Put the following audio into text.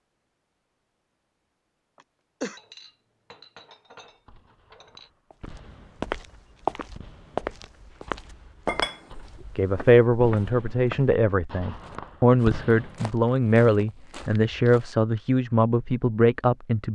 Gave a favorable interpretation to everything. Horn was heard blowing merrily, and the sheriff saw the huge mob of people break up into